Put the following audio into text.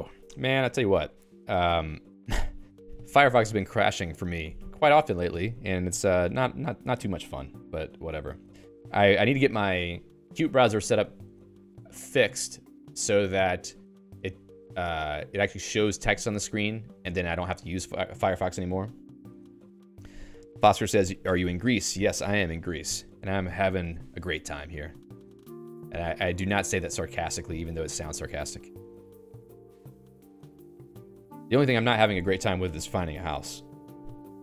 Man, I tell you what, Firefox has been crashing for me quite often lately, and it's not too much fun, but whatever. I need to get my Qt browser setup fixed so that it actually shows text on the screen, and then I don't have to use Firefox anymore. Foster says, "Are you in Greece?" Yes, I am in Greece, and I'm having a great time here. And I do not say that sarcastically, even though it sounds sarcastic. The only thing I'm not having a great time with is finding a house.